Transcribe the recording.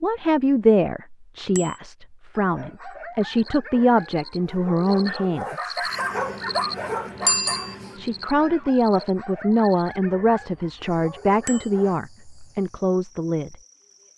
"What have you there?" she asked, frowning, as she took the object into her own hands. She crowded the elephant with Noah and the rest of his charge back into the ark and closed the lid.